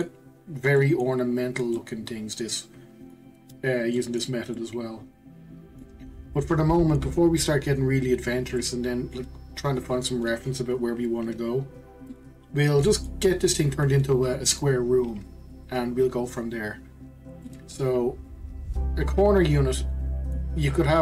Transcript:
very ornamental looking things using this method as well. But for the moment, before we start getting really adventurous and then like trying to find some reference about where we want to go, we'll just get this thing turned into a square room and we'll go from there. So a corner unit, you could have